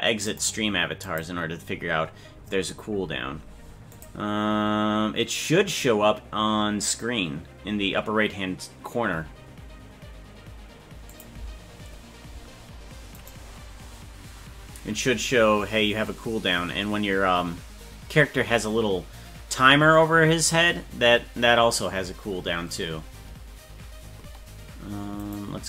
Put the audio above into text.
exit stream avatars in order to figure out if there's a cooldown. It should show up on screen in the upper right-hand corner. It should show, hey, you have a cooldown, and when your character has a little timer over his head, that also has a cooldown too. Let's